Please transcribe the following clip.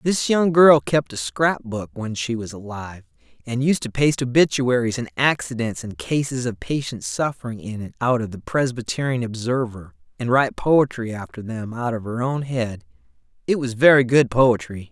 This young girl kept a scrapbook when she was alive and used to paste obituaries and accidents and cases of patient suffering in it out of the Presbyterian Observer and write poetry after them out of her own head. It was very good poetry.